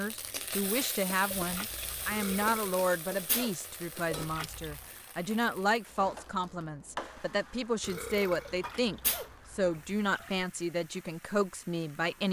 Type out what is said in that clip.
who wish to have one. I am not a lord, but a beast, replied the monster. I do not like false compliments, but that people should say what they think. So do not fancy that you can coax me by any